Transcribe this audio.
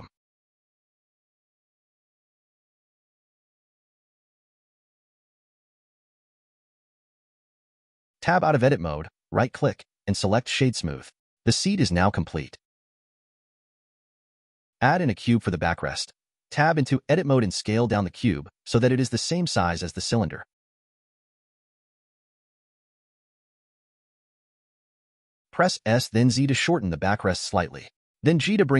Tab out of edit mode, right-click, and select Shade Smooth. The seed is now complete. Add in a cube for the backrest. Tab into edit mode and scale down the cube so that it is the same size as the cylinder. Press S then Z to shorten the backrest slightly. Then G to bring